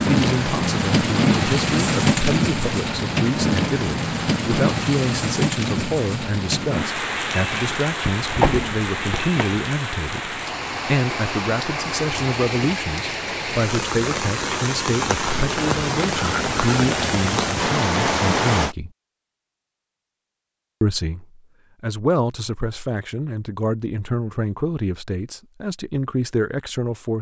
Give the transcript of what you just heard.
It is impossible to read the history of the petty republics of Greece and Italy without feeling sensations of horror and disgust at the distractions with which they were continually agitated, and at the rapid succession of revolutions by which they were kept in a state of perpetual vibration between the extremes of tyranny and anarchy. As well to suppress faction and to guard the internal tranquillity of states as to increase their external force